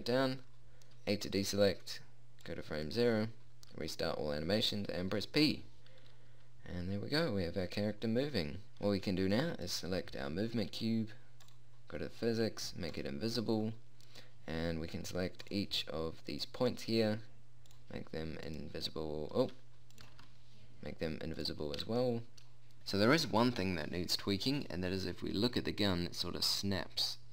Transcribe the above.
down, A to deselect, go to frame 0, restart all animations and press P. And there we go, we have our character moving. What we can do now is select our movement cube, go to physics, make it invisible, and we can select each of these points here, make them invisible, make them invisible as well. So there is one thing that needs tweaking, and that is if we look at the gun, it sort of snaps